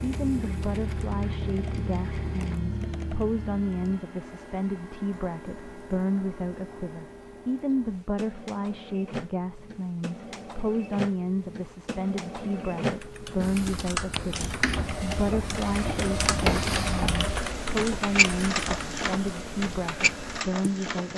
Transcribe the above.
Even the butterfly-shaped gas hands, posed on the ends of the suspended T-bracket, burned without a quiver. Even the butterfly-shaped gas flames, posed on the ends of the suspended T-bracket, burned without a quiver. Butterfly-shaped gas flames, posed on the ends of the suspended T-bracket, burned without a